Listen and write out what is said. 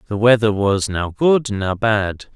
The weather was now good, now bad.